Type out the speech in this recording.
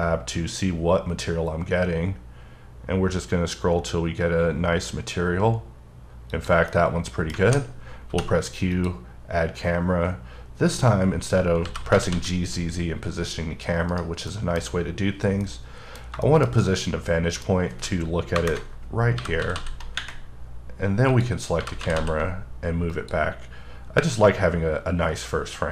tab to see what material I'm getting, and we're just going to scroll till we get a nice material. In fact, that one's pretty good. We'll press Q, add camera. This time, instead of pressing GZZ and positioning the camera, which is a nice way to do things, I want to position a vantage point to look at it right here, and then we can select the camera and move it back. I just like having a nice first frame.